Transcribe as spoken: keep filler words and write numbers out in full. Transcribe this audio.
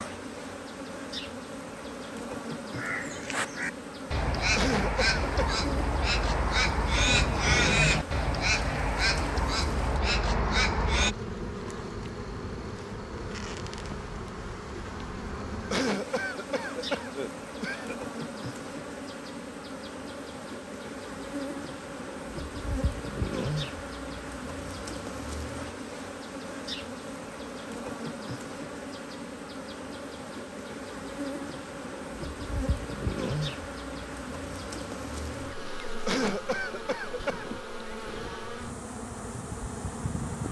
(no speech)